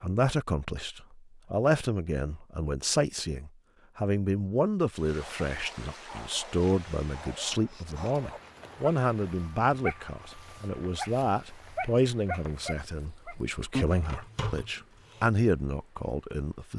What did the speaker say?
And that accomplished, I left him again and went sightseeing, having been wonderfully refreshed and restored by my good sleep of the morning. One hand had been badly cut, and it was that, poisoning having set in, which was killing her. And he had not called in the